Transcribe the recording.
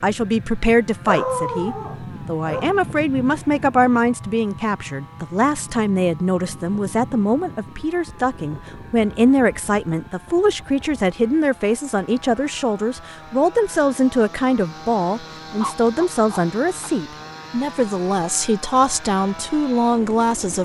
"I shall be prepared to fight," said he, "though I am afraid we must make up our minds to being captured." The last time they had noticed them was at the moment of Peter's ducking, when, in their excitement, the foolish creatures had hidden their faces on each other's shoulders, rolled themselves into a kind of ball, and stowed themselves under a seat. Nevertheless, he tossed down 2 long glasses of